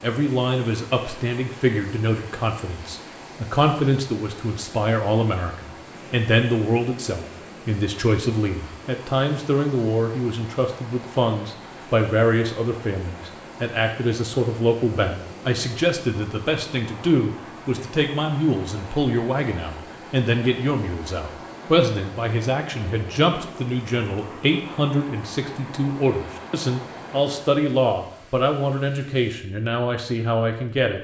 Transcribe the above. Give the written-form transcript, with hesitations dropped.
Every line of his upstanding figure denoted confidence, a confidence that was to inspire all America, and then the world itself, in this choice of leader. At times during the war, he was entrusted with funds by various other families and acted as a sort of local bank. I suggested that the best thing to do was to take my mules and pull your wagon out, and then get your mules out. The president, by his action, had jumped the new general 862 orders. Listen, I'll study law, but I want an education, and now I see how I can get it.